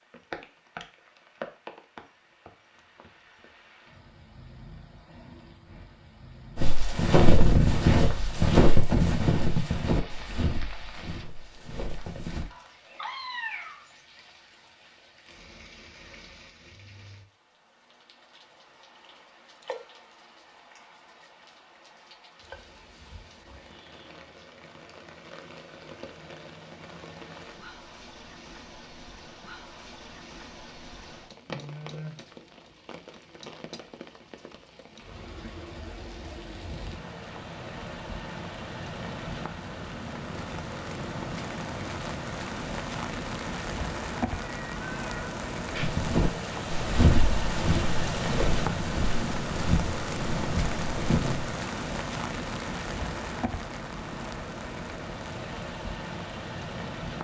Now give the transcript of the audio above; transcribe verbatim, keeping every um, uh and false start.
(no speech)